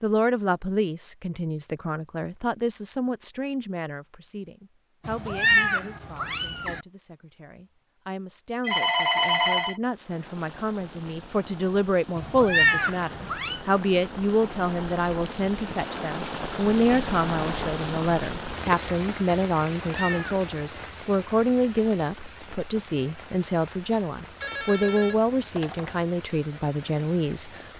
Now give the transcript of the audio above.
The Lord of La Police, continues the chronicler, thought this a somewhat strange manner of proceeding. Howbeit he hid his thought, and said to the secretary, I am astounded that the emperor did not send for my comrades and me for to deliberate more fully of this matter. Howbeit you will tell him that I will send to fetch them, and when they are come I will show them the letter. Captains, men-at-arms, and common soldiers were accordingly given up, put to sea, and sailed for Genoa, where they were well received and kindly treated by the Genoese,